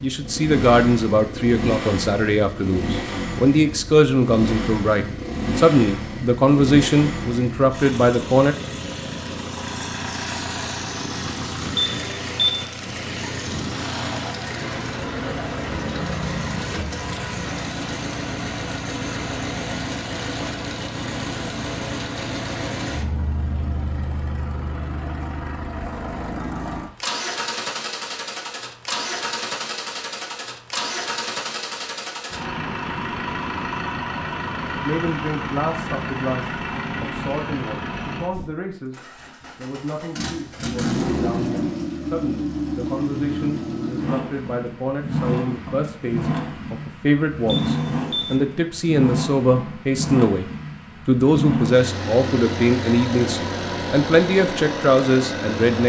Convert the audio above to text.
You should see the gardens about 3 o'clock on Saturday afternoons, when the excursion comes in from Brighton. Suddenly, the conversation was interrupted by the cornet. Made him drink glass after glass of salt and water. He paused the races. There was nothing to do. He was sitting down again. Suddenly, the conversation was interrupted by the cornet sounding the first phase of a favorite waltz, and the tipsy and the sober hastened away. To those who possessed all could obtain an evening suit, and plenty of check trousers and red